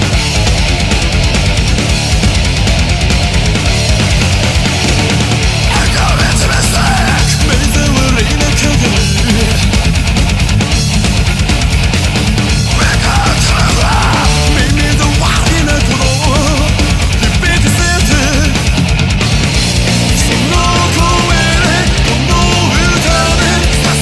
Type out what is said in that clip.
(no speech)